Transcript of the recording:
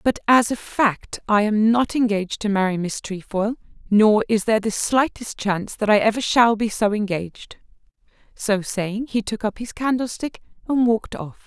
But as a fact, I am not engaged to marry Miss Trefoil, nor is there the slightest chance that I ever shall be so engaged." So saying, he took up his candlestick and walked off.